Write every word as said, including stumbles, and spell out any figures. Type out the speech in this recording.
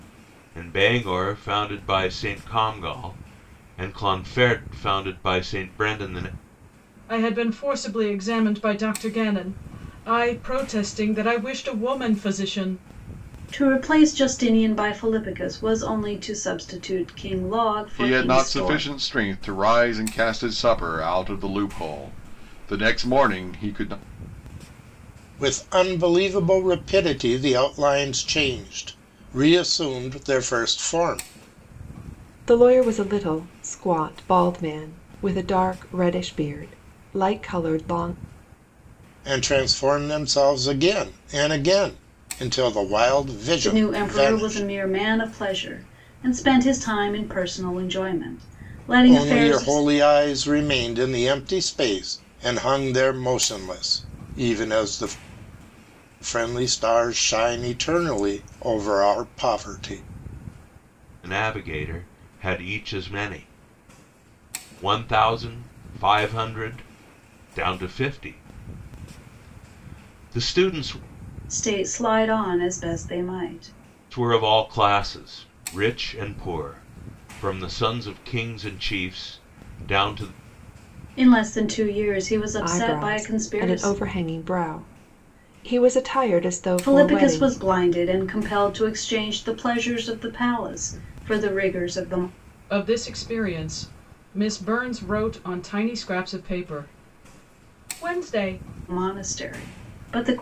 and Bangor founded by Saint Comgall, and Clonfert founded by Saint Brendan the... I had been forcibly examined by Doctor Gannon, I protesting that I wished a woman physician. To replace Justinian by Philippicus was only to substitute King Laud for He had King not Storm. Sufficient strength to rise and cast his supper out of the loophole. The next morning he could not... With unbelievable rapidity the outlines changed, reassumed their first form. The lawyer was a little, squat, bald man, with a dark, reddish beard, light-colored, long... and transformed themselves again and again, until the wild vision The new emperor vanished. Was a mere man of pleasure, and spent his time in personal enjoyment, letting Only affairs... your holy eyes remained in the empty space, and hung there motionless, even as the friendly stars shine eternally over our poverty. The navigator had each as many. One thousand, five hundred, down to fifty. The students State slide on as best they might. Were of all classes, rich and poor, from the sons of kings and chiefs down to... In less than two years he was upset by a conspiracy. And an overhanging brow. He was attired as though for Philippicus was blinded and compelled to exchange the pleasures of the palace for the rigors of the... Of this experience, Miss Burns wrote on tiny scraps of paper. Wednesday. Monastery. But the